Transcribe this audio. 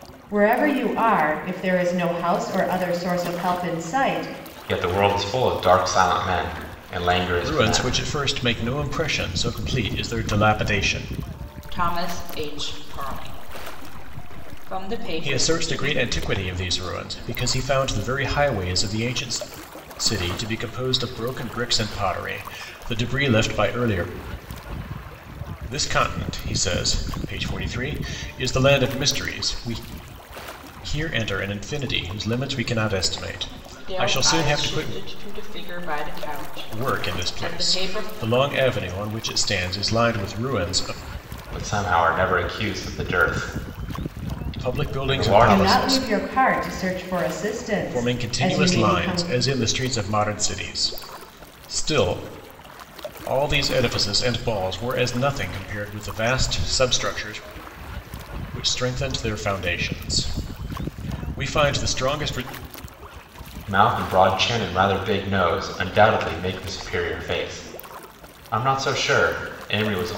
Wherever you are, if there is no house or other source of help in sight, yet the world is full of dark, silent men, and languor is ruins which at first make no impression, so complete is their dilapidation. Thomas H. Parling. From the paper. He asserts the great antiquity of these ruins, because he found the very highways of the ancient city to be composed of broken bricks and pottery, the debris left by earlier. This continent, he says, page 43, is the land of mysteries. We here enter an infinity whose limits we cannot estimate. I shall soon have to put work in this place. The long avenue on which it stands is lined with ruins of... but somehow are never accused of the dearth. Public buildings and palaces. Do not leave your car to search for assistance. Forming continuous lines, as in the streets of modern cities. Still, all these edifices and balls were as nothing compared with the vast substructures which strengthened their foundations. We find the strongest mouth and broad chin and rather big nose undoubtedly make the superior face. I'm not so sure. Amory was